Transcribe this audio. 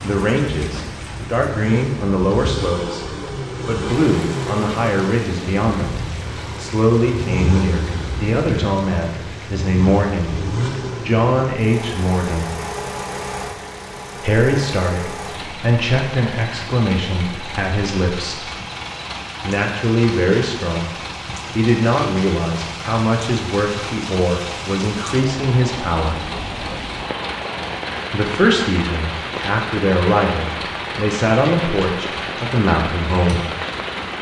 The ranges, dark green on the lower slopes, but blue on the higher ridges beyond them, slowly came near. The other tall man is named Morgan, John H. Morgan. Harry started and checked an exclamation at his lips. Naturally very strong, he did not realize how much his work at the oar was increasing his power. The first evening after their arrival, they sat on the porch of the mountain home.